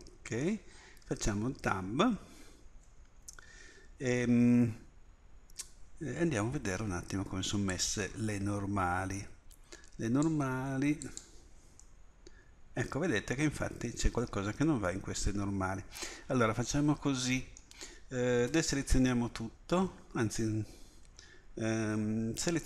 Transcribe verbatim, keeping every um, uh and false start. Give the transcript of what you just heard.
Ok, facciamo un tab e um, andiamo a vedere un attimo come sono messe le normali. Le normali, ecco, vedete che infatti c'è qualcosa che non va in queste normali. Allora facciamo così, eh, deselezioniamo tutto, anzi ehm, selezioniamo